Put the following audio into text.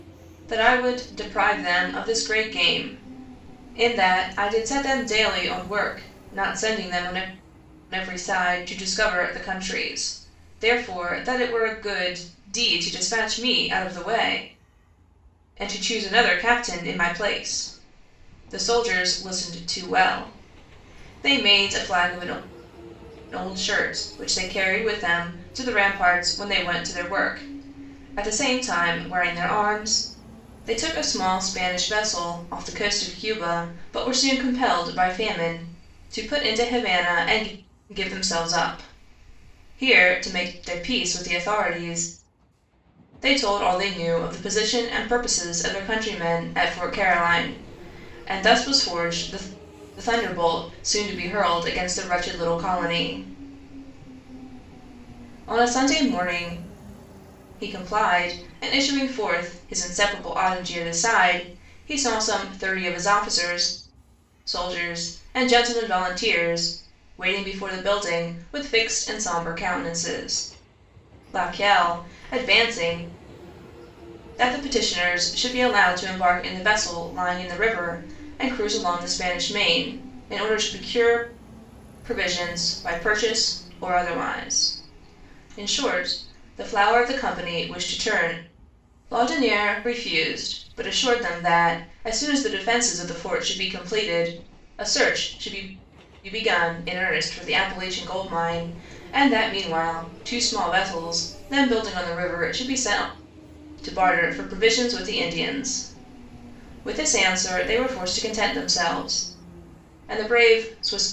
that I would deprive them of this great game, in that I did set them daily on work, not sending them on every side to discover the countries. Therefore, that it were a good deed to dispatch me out of the way, and to choose another captain in my place. The soldiers listened too well. They made a flag of an old shirt, which they carried with them to the ramparts when they went to their work. At the same time, wearing their arms, they took a small Spanish vessel off the coast of Cuba, but were soon compelled by famine to put into Havana and give themselves up. Here, to make their peace with the authorities, they told all they knew of the position and purposes of their countrymen at Fort Caroline, and thus was forged the thunderbolt soon to be hurled against the wretched little colony. On a Sunday morning, he complied, and issuing forth his inseparable Ottinger at his side, he saw some 30 of his officers, soldiers, and gentlemen volunteers waiting before the building with fixed and somber countenances. Laquelle, advancing, that the petitioners should be allowed to embark in the vessel lying in the river and cruise along the Spanish Main in order to procure provisions by purchase or otherwise. In short, the flower of the company wished to turn. Laudonnière refused, but assured them that, as soon as the defenses of the fort should be completed, a search should be begun in earnest for the Appalachian gold mine, and that meanwhile 2 small vessels, then building on the river, should be sent to barter for provisions with the Indians. With this answer they were forced to content themselves, and the brave Swiss